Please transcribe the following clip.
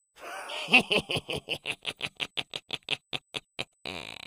(no speech)